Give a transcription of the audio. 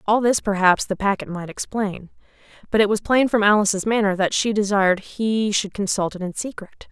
All this perhaps the packet might explain, but it was plain from Alice's manner that she desired he should consult it in secret.